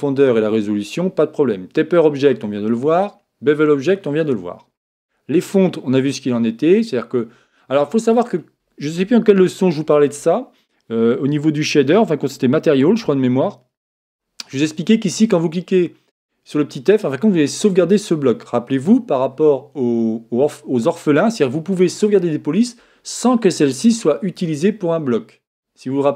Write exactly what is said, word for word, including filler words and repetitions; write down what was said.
fondeur et la résolution, pas de problème. Taper Object, on vient de le voir. Bevel Object, on vient de le voir. Les fontes, on a vu ce qu'il en était. C'est-à-dire que... Alors, il faut savoir que... Je ne sais plus en quelle leçon je vous parlais de ça. Euh, au niveau du shader, enfin, quand c'était Material, je crois, de mémoire. Je vous expliquais qu'ici, quand vous cliquez sur le petit F, enfin, quand vous allez sauvegarder ce bloc. Rappelez-vous, par rapport aux, aux, aux orphelins, c'est-à-dire que vous pouvez sauvegarder des polices sans que celles-ci soient utilisées pour un bloc. Si vous vous rappelez,